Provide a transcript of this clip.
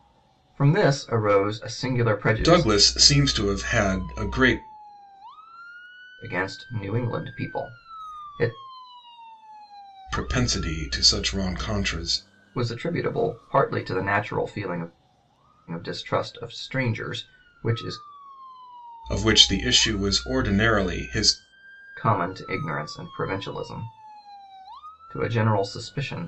From this arose a singular prejudice. Douglas seems to have had a great against New England people. It propensity to such rencontres was attributable partly to the natural feeling of distrust of strangers, of which the issue was ordinarily his common to ignorance and provincialism, to a general suspicion